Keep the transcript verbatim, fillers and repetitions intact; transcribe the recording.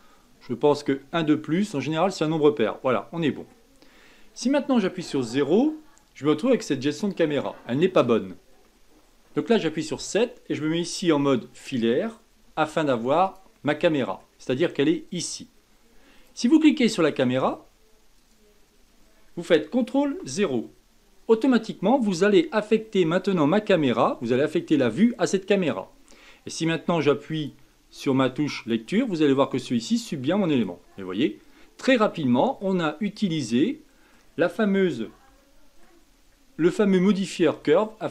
Je pense que un de plus, en général, c'est un nombre pair. Voilà, on est bon. Si maintenant j'appuie sur zéro, je me retrouve avec cette gestion de caméra. Elle n'est pas bonne. Donc là, j'appuie sur sept et je me mets ici en mode filaire afin d'avoir ma caméra. C'est-à-dire qu'elle est ici. Si vous cliquez sur la caméra, vous faites contrôle zéro. Automatiquement, vous allez affecter maintenant ma caméra, vous allez affecter la vue à cette caméra. Et si maintenant j'appuie sur ma touche lecture, vous allez voir que celui-ci suit bien mon élément. Et vous voyez, très rapidement, on a utilisé la fameuse, le fameux modifieur curve afin